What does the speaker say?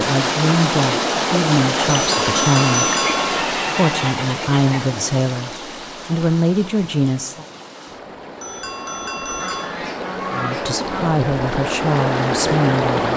like raindrops flooding the tops of the cannon. Fortunately, I am a good sailor, and when Lady Georgina to supply her with her shawl and her smelling bottle,